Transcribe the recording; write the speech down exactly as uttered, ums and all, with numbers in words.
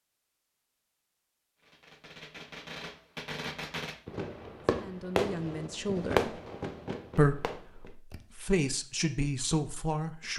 Hand on the young man's shoulder. Her face should be so far short.